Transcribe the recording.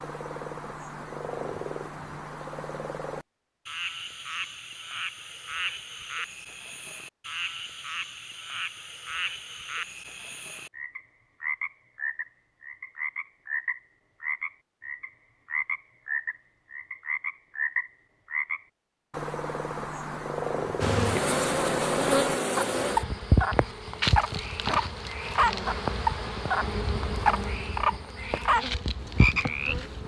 (no speech)